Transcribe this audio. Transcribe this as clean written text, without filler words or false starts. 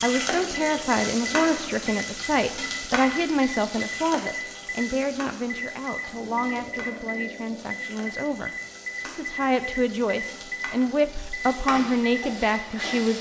I was so terrified and horror-stricken at the sight that I hid myself in a closet, and dared not venture out till long after the bloody transaction was over, to tie up to a joist, and whip upon her naked back till she was